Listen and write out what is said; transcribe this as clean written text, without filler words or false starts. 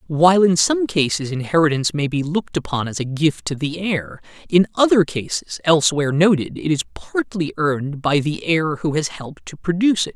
While in some cases inheritance may be looked upon as a gift to the heir, in other cases, elsewhere noted, it is partly earned by the heir who has helped to produce it.